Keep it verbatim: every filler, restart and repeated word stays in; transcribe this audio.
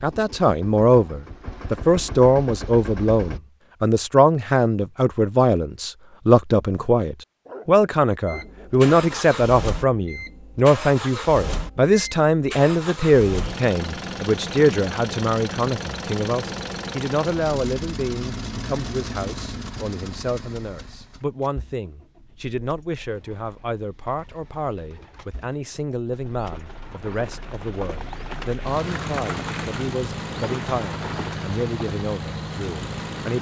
At that time, moreover, the first storm was overblown, and the strong hand of outward violence locked up in quiet. Well, Connachar, we will not accept that offer from you, nor thank you for it. By this time, the end of the period came at which Deirdre had to marry Connachar, king of Ulster. He did not allow a living being to come to his house, only himself and the nurse. But one thing, she did not wish her to have either part or parley with any single living man of the rest of the world. Then Arden cried that he was getting tired and nearly giving over, rule.